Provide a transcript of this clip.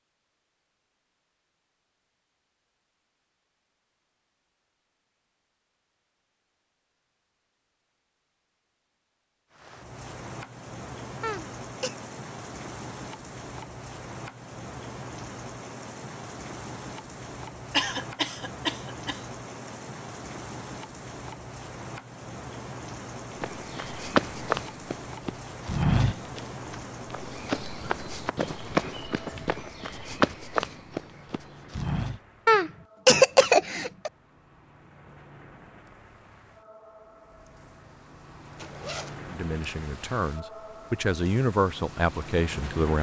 Diminishing returns, which has a universal application to the